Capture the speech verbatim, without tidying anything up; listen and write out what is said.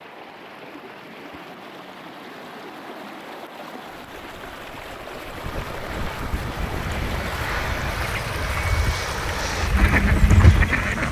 (no speech)